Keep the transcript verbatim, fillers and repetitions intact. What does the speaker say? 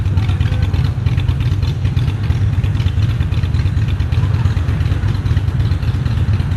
(no speech)